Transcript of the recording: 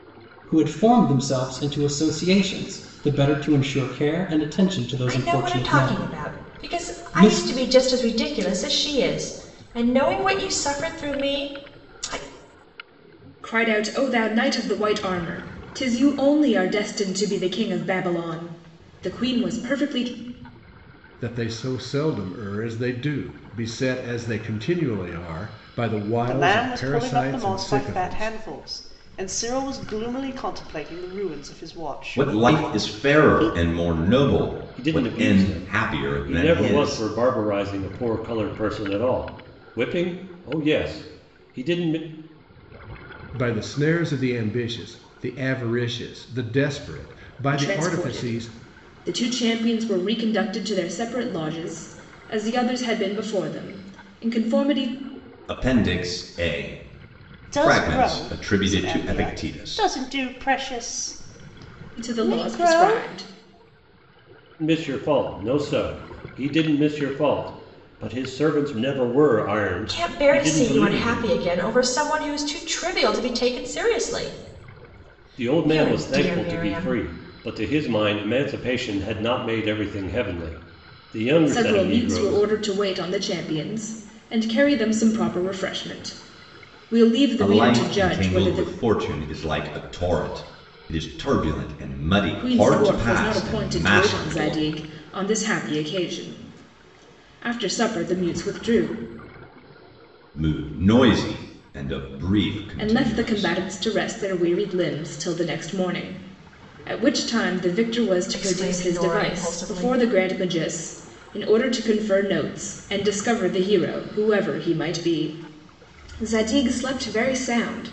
who had formed themselves into associations, the better to ensure care and attention to those unfortunate men. I know what I'm talking about, because I used to be just as ridiculous as she is, and knowing what you suffered through me, I cried out, "O thou knight of the white armor, 'tis you only are destined to be the king of Babylon. The queen was perfectly..." That they so seldom err as they do, beset as they continually are by the wiles of parasites and sycophants. The man was pulling up the moss by fat handfuls, and Cyril was gloomily contemplating the ruins of his watch. What life is fairer and more noble, what end happier than his? He never was for barbarizing a poor colored person at all. Whipping? Oh yes. He didn't... By the snares of the ambitious, the avaricious, the desperate, by the artifices... The two champions were reconducted to their separate lodges, as the others had been before them, in conformity... Appendix A. Fragments attributed to Epictetus. Doesn't do, precious. To the laws prescribed. Miss your fault. No, sir. He didn't miss your fault. But his servants never were ironed. Can't bear to see you unhappy again over someone who is too trivial to be taken seriously. The old man was thankful to be free, but to his mind, emancipation had not made everything heavenly. The younger set of Negroes were ordered to wait on the champions and carry them some proper refreshment. We'll leave the reader to judge whether the fortune is like a torrent. It is turbulent and muddy, hard to pass, and masterful. Queen's dwarf was not appointed to wait on Zadig on this happy occasion. After supper, the mutes withdrew, moved noisy and of brief continuance, and left the combatants to rest their wearied limbs till the next morning, at which time the victor was to produce his device before the Grand Magus, in order to confer notes and discover the hero, whoever he might be. Zadig slept very sound,